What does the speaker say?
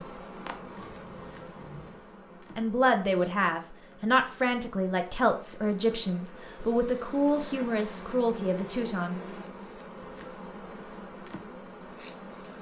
And blood they would have, and not frantically like Celts or Egyptians, but with the cool, humorous cruelty of the Teuton.